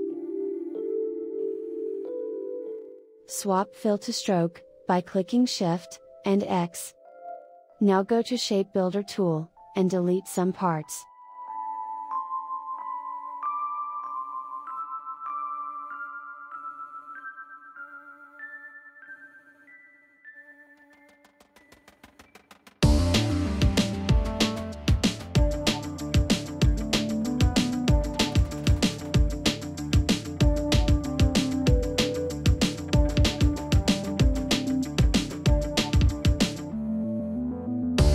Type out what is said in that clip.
Swap fill to stroke, by clicking Shift and X. Now go to Shape Builder tool, and delete some parts.